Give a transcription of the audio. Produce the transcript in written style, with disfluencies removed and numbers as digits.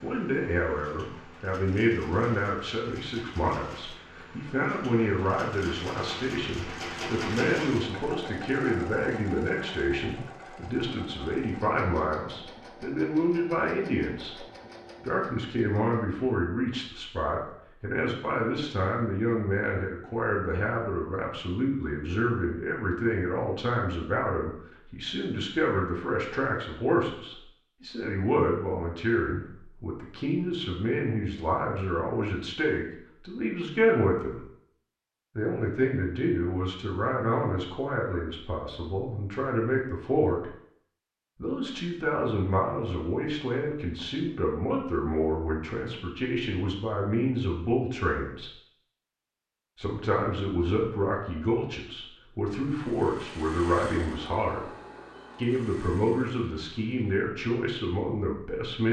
One day, however, having made the run down of 76 miles, he found when he arrived at his last station that the man who was supposed to carry the bag to the next station, a distance of 85 miles, had been wounded by Indians. Darkness came on before he reached the spot, and as by this time the young man had acquired the habit of absolutely observing everything at all times about him, he soon discovered the fresh tracks of horses. He said he would, volunteering, with the keenness of men whose lives are always at stake, to leave his gun with them. The only thing to do was to ride on as quietly as possible and try to make the ford. Those 2,000 miles of wasteland consumed a month or more when transportation was by means of bull trains. Sometimes it was up rocky gulches or through forests where the riding was hard. Gave the promoters of the scheme their choice among the best men